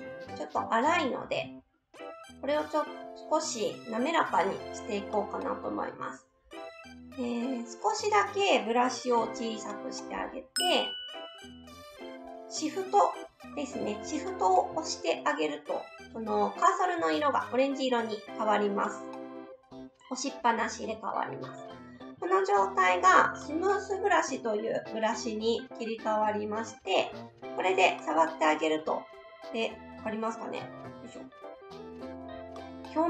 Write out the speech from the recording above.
ちょっと粗いので、これを少し滑らかにしていこうかなと思います。少しだけブラシを小さくしてあげて、シフトですね。シフトを押してあげると、このカーソルの色がオレンジ色に変わります。押しっぱなしで変わります。この状態がスムースブラシというブラシに切り替わりまして、これで触ってあげると、わかりますかね？よいしょ。表